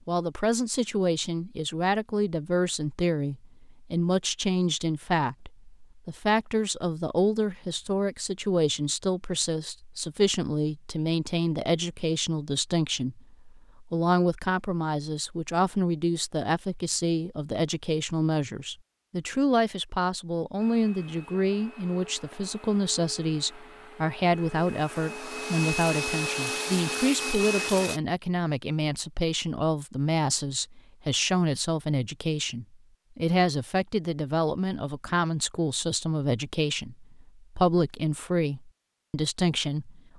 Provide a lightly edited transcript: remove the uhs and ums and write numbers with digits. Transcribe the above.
While the present situation is radically diverse in theory and much changed in fact, the factors of the older historic situation still persist sufficiently to maintain the educational distinction, along with compromises which often reduce the efficacy of the educational measures. The true life is possible only in the degree in which the physical necessities are had without effort and without attention. The increased political and economic emancipation of the masses has shown itself in education. It has affected the development of a common school system of education, public and free. Distinction,